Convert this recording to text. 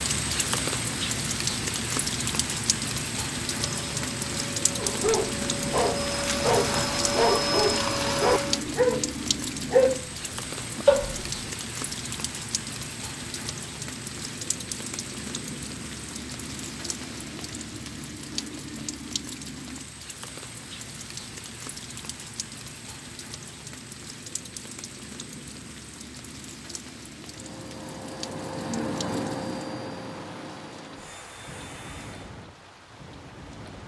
(no speech)